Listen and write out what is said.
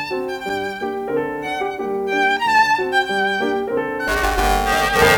(no speech)